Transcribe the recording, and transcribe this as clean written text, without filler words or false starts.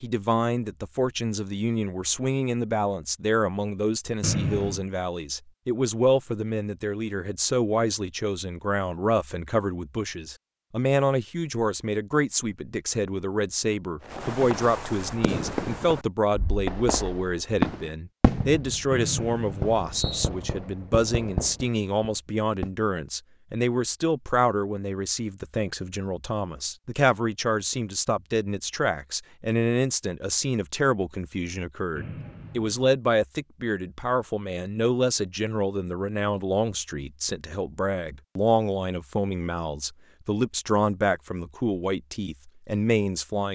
he divined that the fortunes of the Union were swinging in the balance there among those Tennessee hills and valleys. It was well for the men that their leader had so wisely chosen ground rough and covered with bushes. A man on a huge horse made a great sweep at Dick's head with a red saber. The boy dropped to his knees and felt the broad blade whistle where his head had been. They had destroyed a swarm of wasps which had been buzzing and stinging almost beyond endurance, and they were still prouder when they received the thanks of General Thomas. The cavalry charge seemed to stop dead in its tracks, and in an instant a scene of terrible confusion occurred. It was led by a thick-bearded, powerful man, no less a general than the renowned Longstreet, sent to help Bragg. Long line of foaming mouths, the lips drawn back from the cool white teeth, and manes flying